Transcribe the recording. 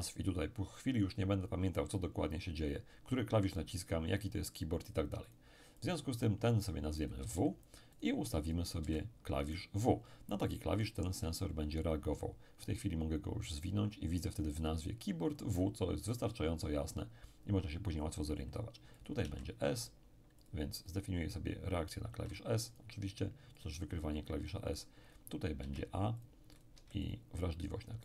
I tutaj po chwili już nie będę pamiętał, co dokładnie się dzieje, który klawisz naciskam, jaki to jest keyboard i tak dalej. W związku z tym ten sobie nazwiemy W i ustawimy sobie klawisz W. Na taki klawisz ten sensor będzie reagował. W tej chwili mogę go już zwinąć i widzę wtedy w nazwie keyboard W, co jest wystarczająco jasne i można się później łatwo zorientować. Tutaj będzie S, więc zdefiniuję sobie reakcję na klawisz S, oczywiście, czy też wykrywanie klawisza S. Tutaj będzie A i wrażliwość na